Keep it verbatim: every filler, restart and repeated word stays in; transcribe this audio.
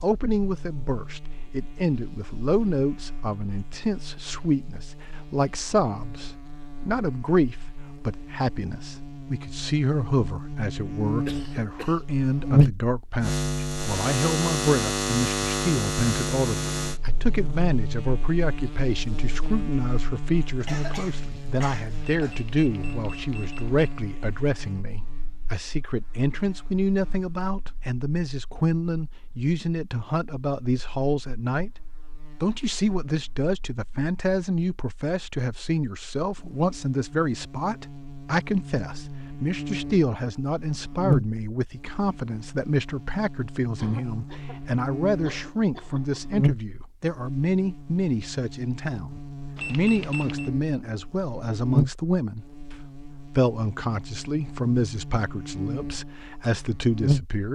Opening with a burst, it ended with low notes of an intense sweetness, like sobs, not of grief, but happiness. We could see her hover, as it were, at her end of the dark passage, while I held my breath and Mister Steele panted audibly. I took advantage of her preoccupation to scrutinize her features more closely than I had dared to do while she was directly addressing me. A secret entrance we knew nothing about, and the Missus Quinlan using it to hunt about these halls at night? Don't you see what this does to the phantasm you profess to have seen yourself once in this very spot? I confess, Mister Steele has not inspired me with the confidence that Mister Packard feels in him, and I rather shrink from this interview. There are many, many such in town, many amongst the men as well as amongst the women, fell unconsciously from Missus Packard's lips as the two disappeared.